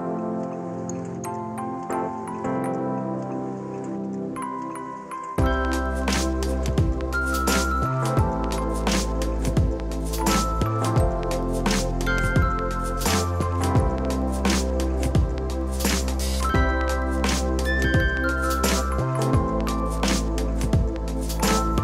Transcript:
(no speech)